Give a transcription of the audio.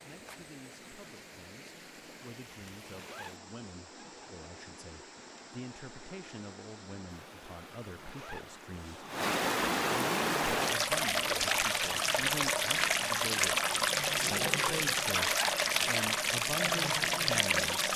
Next to these public things were the dreams of old women, or I should say, the interpretation of old women upon other people's dreams. Even after they were trades and abundant families